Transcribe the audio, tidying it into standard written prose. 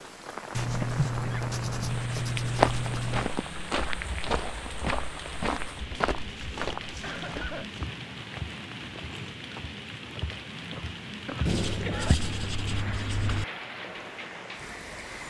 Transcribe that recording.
(no speech)